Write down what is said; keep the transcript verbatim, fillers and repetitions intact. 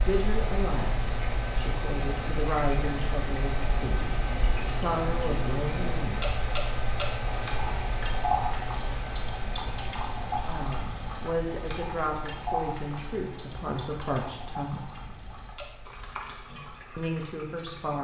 Bitter, alas, she quoted to the rising trouble of the sea, sorrow of lonely men. Ah, was as a drop of poison truth upon her parched tongue. Clinging to her spar,